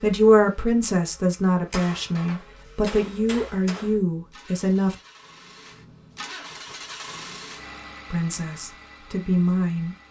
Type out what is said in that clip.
That you are a princess does not abash me, but that you are you is enough, princess, to be mine.